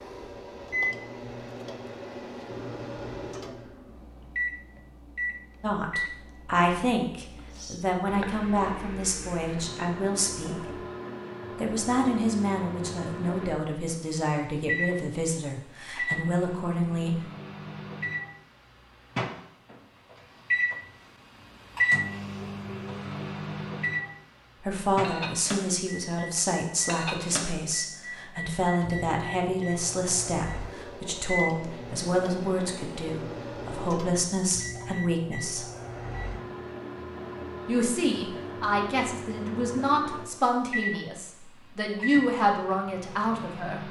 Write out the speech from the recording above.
Not. I think that when I come back from this voyage, I will speak. There was that in his manner which left no doubt of his desire to get rid of the visitor, and will accordingly... Her father, as soon as he was out of sight, slackened his pace, and fell into that heavy, listless step which told, as well as words could do, of hopelessness and weakness. You see, I guessed that it was not spontaneous, that you had wrung it out of her.